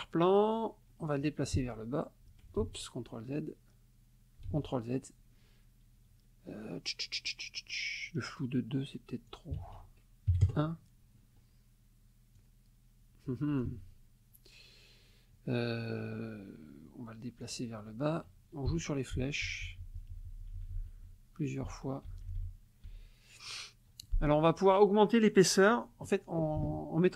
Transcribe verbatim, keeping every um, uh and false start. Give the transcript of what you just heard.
plan, on va le déplacer vers le bas. Oups, contrôle Z. contrôle Z. Euh, tch, tch, tch, tch, tch, le flou de deux, c'est peut-être trop. un. Mmh. Euh, on va le déplacer vers le bas. On joue sur les flèches plusieurs fois. Alors on va pouvoir augmenter l'épaisseur en fait en, en mettant